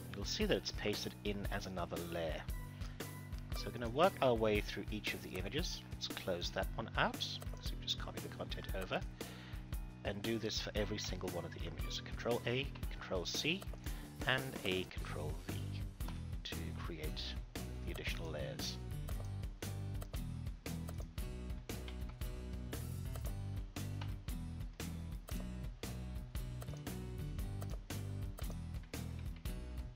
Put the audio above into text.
you'll see that it's pasted in as another layer. So we're going to work our way through each of the images. Let's close that one out. So we just copy the content over and do this for every single one of the images. Control A, Control C, and A, Control V to create the additional layers.